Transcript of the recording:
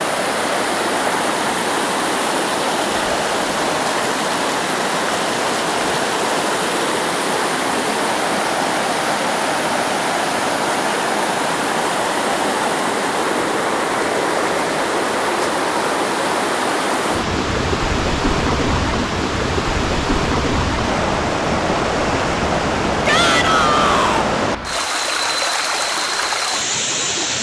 (no speech)